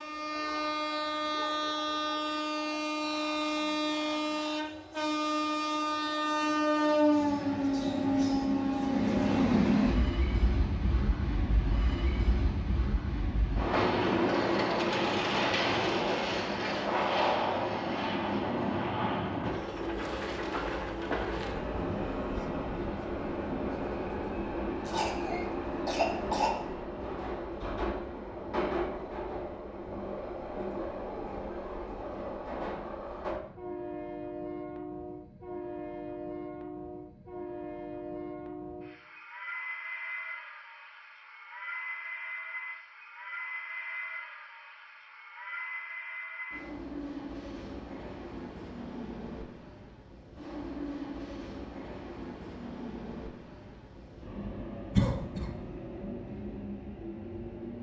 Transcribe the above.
(no speech)